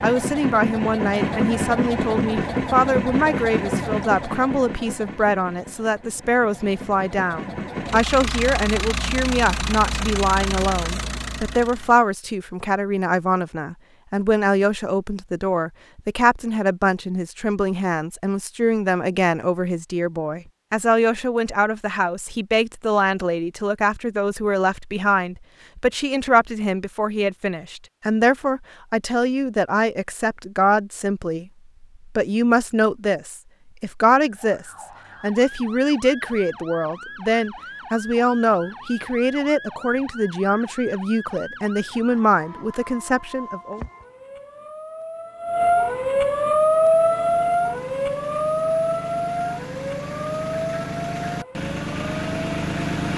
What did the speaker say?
I was sitting by him one night, and he suddenly told me, "Father, when my grave is filled up, crumble a piece of bread on it, so that the sparrows may fly down. I shall hear, and it will cheer me up not to be lying alone." But there were flowers too from Katerina Ivanovna, and when Alyosha opened the door, the captain had a bunch in his trembling hands and was strewing them again over his dear boy. As Alyosha went out of the house, he begged the landlady to look after those who were left behind, but she interrupted him before he had finished. "And therefore I tell you that I accept God simply. But you must note this: if God exists, and if he really did create the world, then, as we all know, he created it according to the geometry of Euclid and the human mind, with the conception of old..."